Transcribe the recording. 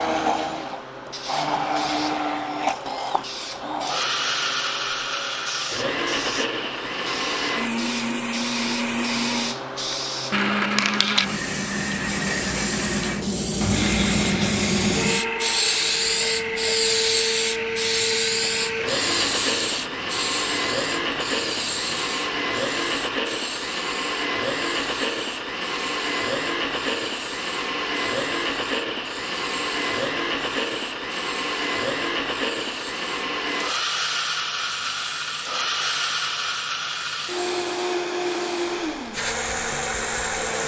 (no speech)